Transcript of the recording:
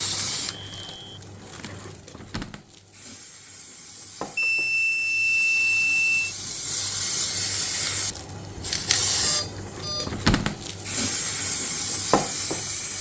(no speech)